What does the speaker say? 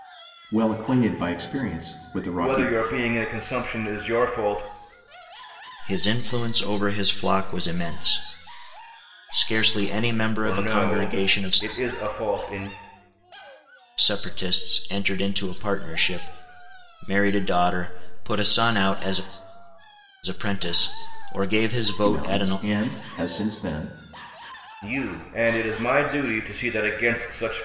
Well acquainted by experience with the rocky... Whether your being in consumption is your fault. His influence over his flock was immense. Scarcely any member of a congregation of separatists entered into a partnership, married a daughter, put a son out as apprentice, or gave his vote at an... And, as since then... And it is my duty to see that against such